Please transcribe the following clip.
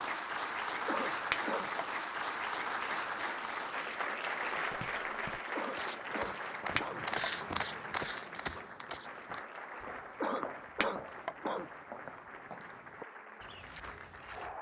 (no speech)